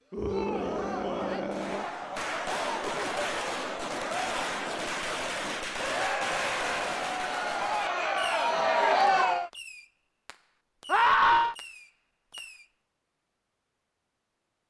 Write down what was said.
(no speech)